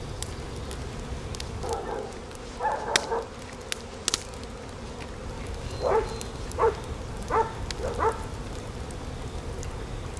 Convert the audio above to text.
(no speech)